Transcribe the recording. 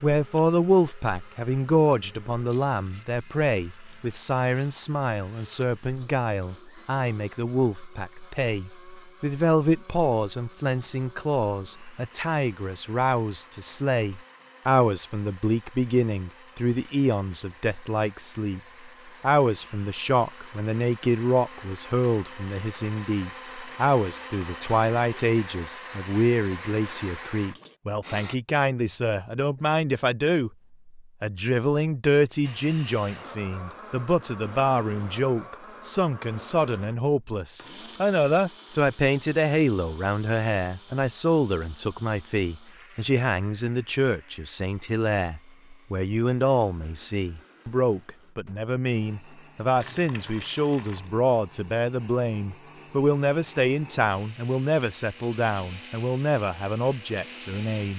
Wherefore the wolf-pack, having gorged upon the lamb, their prey, with siren's smile and serpent guile, I make the wolf-pack pay. With velvet paws and flensing claws, a tigress roused to slay. Hours from the bleak beginning, through the eons of death-like sleep. Hours from the shock, when the naked rock was hurled from the hissing deep. Hours through the twilight ages of weary Glacier Creek. Well, thank ye kindly, sir, I don't mind if I do. A drivelling, dirty gin-joint fiend, the butt of the barroom joke, sunk and sodden and hopeless. Another. So I painted a halo round her hair, and I sold her and took my fee, and she hangs in the church of Saint Hilaire, where you and all may see. Broke, but never mean. Of our sins we've shoulders broad to bear the blame, but we'll never stay in town, and we'll never settle down, and we'll never have an object or an aim.